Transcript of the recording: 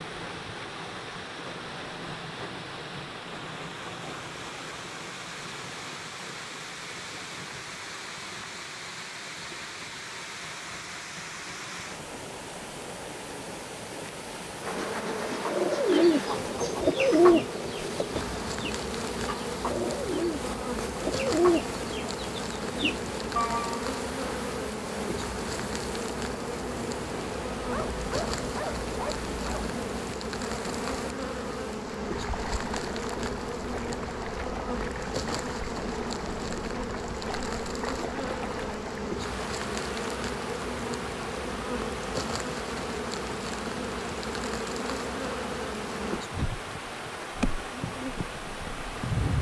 (no speech)